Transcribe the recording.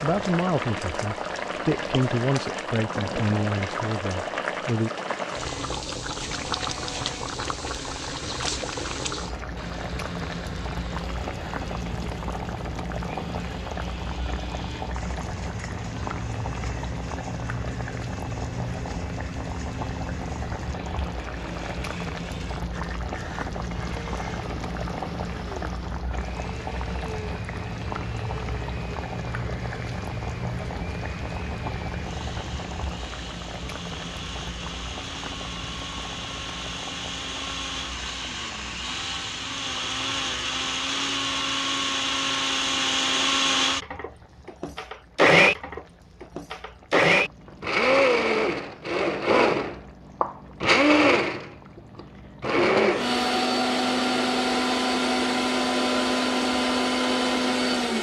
About a mile from Chester, dipped into one such crater upon the line towards there, with its